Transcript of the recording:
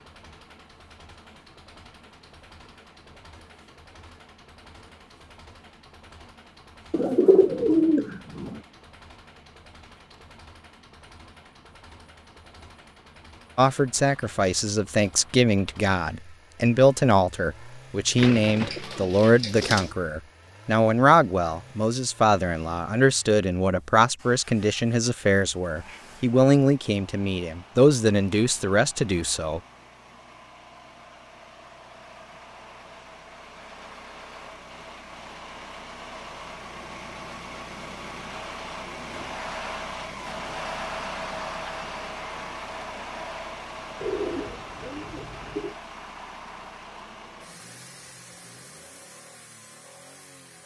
Offered sacrifices of thanksgiving to God, and built an altar, which he named the Lord the Conqueror. Now when Raguel, Moses' father-in-law, understood in what a prosperous condition his affairs were, he willingly came to meet him. Those that induced the rest to do so